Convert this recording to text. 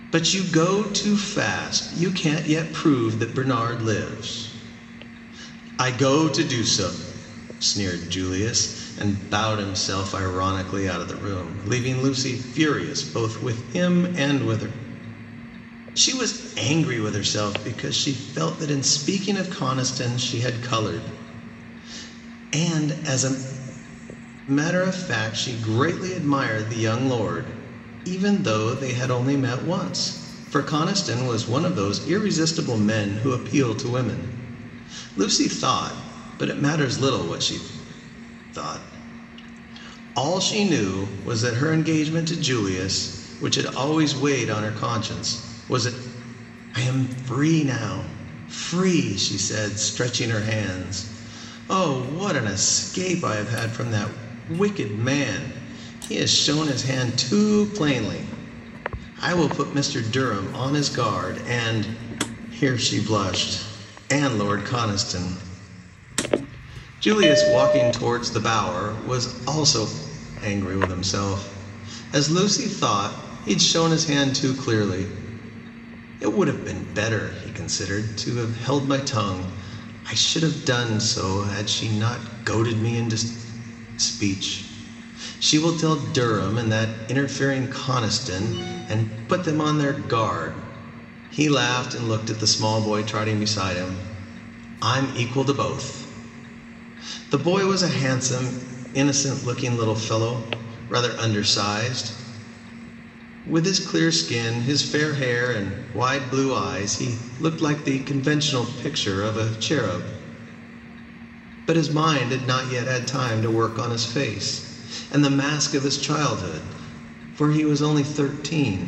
But you go too fast. You can't yet prove that Bernard lives. I go to do so, sneered Julius, and bowed himself ironically out of the room, leaving Lucy furious both with him and with her. She was angry with herself because she felt that in speaking of Coniston she had colored. And as a matter of fact, she greatly admired the young lord, even though they had only met once, for Coniston was one of those irresistible men who appeal to women. Lucy thought, but it matters little what she thought. All she knew was that her engagement to Julius, which had always weighed on her conscience, was it. I am free now. Free, she said, stretching her hands. Oh, what an escape I have had from that wicked man. He has shown his hand too plainly. I will put Mr. Durham on his guard, and here she blushed, and Lord Coniston. Julius, walking towards the bower, was also angry with himself. As Lucy thought, he'd shown his hand too clearly. It would have been better, he considered, to have held my tongue. I should have done so had she not goaded me into speech. She will tell Durham and that interfering Coniston and put them on their guard. He laughed and looked at the small boy trotting beside him. I'm equal to both. The boy was a handsome, innocent-looking little fellow, rather undersized. With his clear skin, his fair hair, and wide blue eyes, he looked like the conventional picture of a cherub. But his mind had not yet had time to work on his face and the mask of his childhood, for he was only 13.